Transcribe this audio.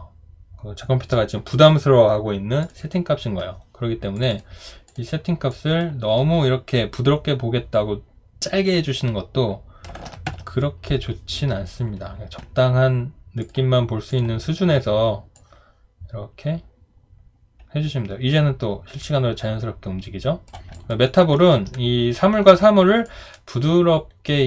저 컴퓨터가 지금 부담스러워하고 있는 세팅값인 거예요. 그렇기 때문에 이 세팅값을 너무 이렇게 부드럽게 보겠다고 짧게 해주시는 것도 그렇게 좋진 않습니다. 적당한 느낌만 볼 수 있는 수준에서 이렇게 해주시면 돼요. 이제는 또 실시간으로 자연스럽게 움직이죠. 메타볼은 이 사물과 사물을 부드럽게